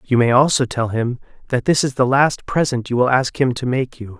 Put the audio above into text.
You may also tell him that this is the last present you will ask him to make you.